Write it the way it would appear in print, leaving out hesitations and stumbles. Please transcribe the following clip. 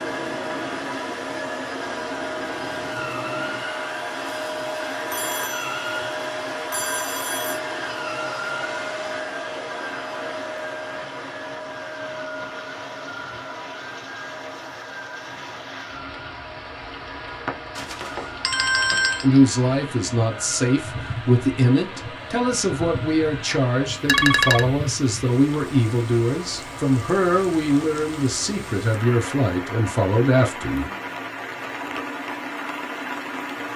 Whose life is not safe within it? Tell us of what we are charged, that you follow us as though we were evildoers. From her we learned the secret of your flight and followed after you.